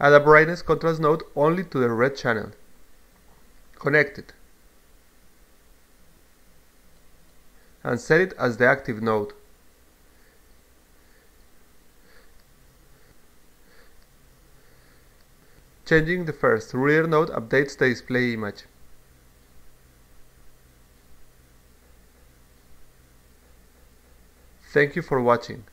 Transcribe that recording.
Add a brightness contrast node only to the red channel. Connected. And set it as the active node. Changing the first reader node updates the display image. Thank you for watching.